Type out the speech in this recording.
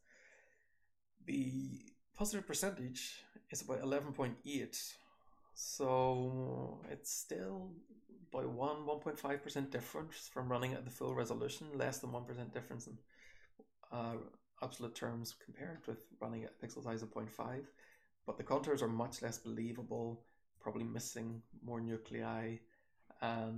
The positive percentage is about 11.8, so it's still by 1.5% difference from running at the full resolution, less than 1% difference in absolute terms compared with running at a pixel size of 0.5, but the contours are much less believable, probably missing more nuclei, and